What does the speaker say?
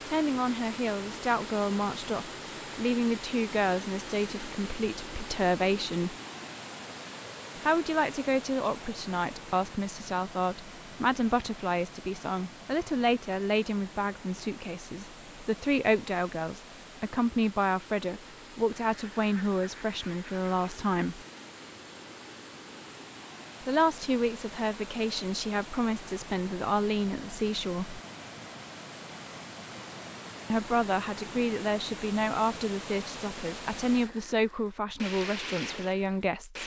Turning on her heel, the stout girl marched off, leaving the two girls in a state of complete perturbation. "How would you like to go to the opera to-night?" asked Mr. Southard. "Madame Butterfly is to be sung." A little later, laden with bags and suit cases, the three Oakdale girls, accompanied by Elfrida, walked out of Wayne Hall as freshmen for the last time. The last 2 weeks of her vacation she had promised to spend with Arline at the seashore. Her brother had agreed that there should be no after-the-theatre suppers at any of the so-called fashionable restaurants for their young guests,